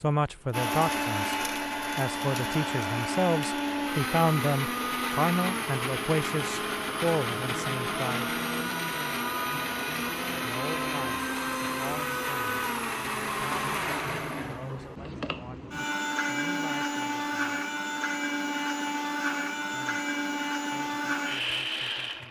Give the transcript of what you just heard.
So much for their doctrines. As for the teachers themselves, he found them carnal and loquacious, full of insane pride.